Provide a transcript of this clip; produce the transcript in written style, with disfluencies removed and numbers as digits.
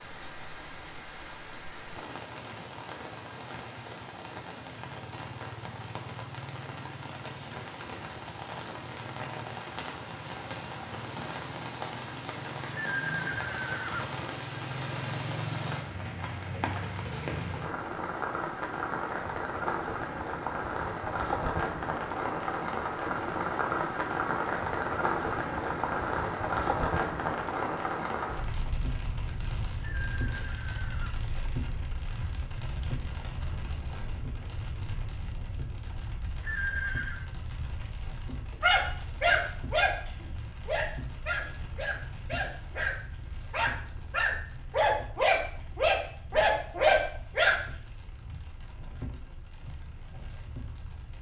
(no speech)